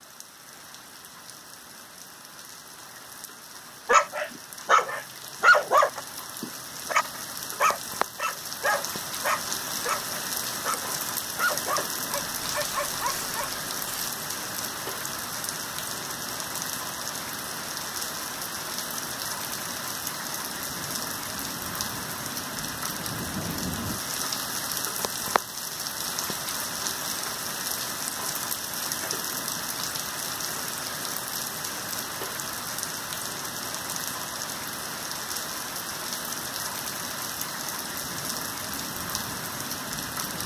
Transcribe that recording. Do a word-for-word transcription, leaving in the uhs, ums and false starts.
(no speech)